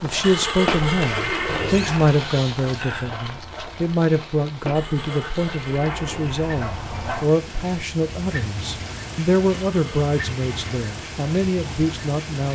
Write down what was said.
If she had spoken then, things might have gone very differently. It might have brought Godfrey to the point of righteous resolve, or of passionate utterance. There were other bridesmaids there, how many at least not now